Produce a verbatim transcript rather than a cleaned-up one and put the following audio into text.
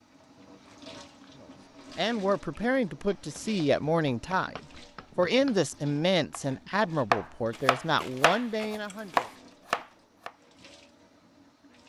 and were preparing to put to sea at morning tide. For in this immense and admirable port there is not one day in a hundred